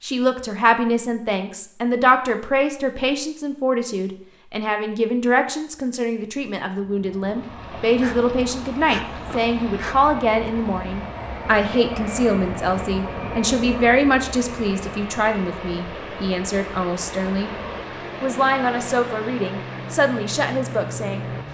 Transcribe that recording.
She looked her happiness and thanks, and the doctor praised her patience and fortitude, and having given directions concerning the treatment of the wounded limb, bade his little patient good night, saying he would call again in the morning. "I hate concealments, Elsie, and shall be very much displeased if you try them with me," he answered, almost sternly. Was lying on a sofa reading, suddenly shut his book, saying,